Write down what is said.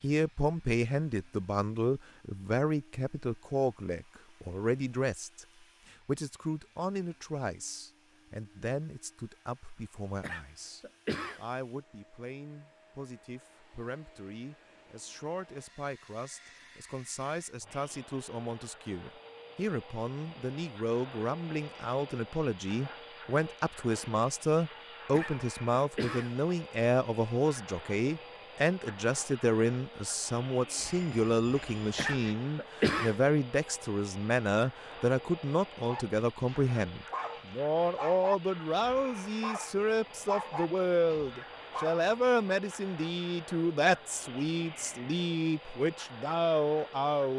Here Pompey handed the bundle a very capital cork leg, already dressed, which is screwed on in a trice, and then it stood up before my eyes. I would be plain, positive, peremptory, as short as pie crust, as concise as Tacitus or Montesquieu. Hereupon the Negro, grumbling out an apology, went up to his master, opened his mouth with a knowing air of a horse jockey, and adjusted therein a somewhat singular-looking machine in a very dexterous manner that I could not altogether comprehend. Nor all the drowsy syrups of the world shall ever medicine thee to that sweet sleep which thou art